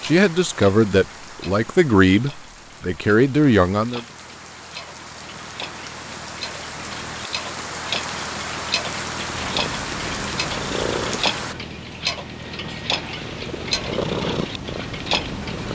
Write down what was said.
She had discovered that, like the grebe, they carried their young on their...